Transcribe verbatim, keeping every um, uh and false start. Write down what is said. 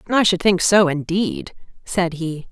"I should think so, indeed," said he.